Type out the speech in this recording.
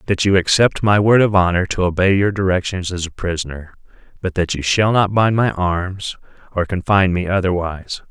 that you accept my word of honor to obey your directions as a prisoner, but that you shall not bind my arms or confine me otherwise.